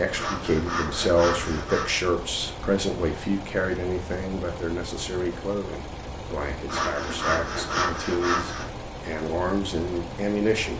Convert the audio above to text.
extricated themselves from thick shirts. Presently few carried anything but their necessary clothing, blankets, haversacks, canteens, and arms and ammunition.